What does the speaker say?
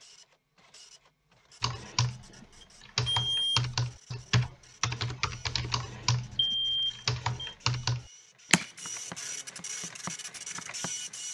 (no speech)